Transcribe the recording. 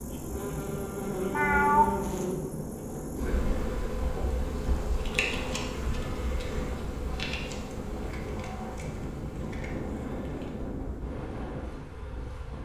(no speech)